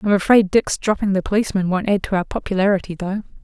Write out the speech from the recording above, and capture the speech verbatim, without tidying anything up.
I'm afraid Dick's dropping the policeman won't add to our popularity, though.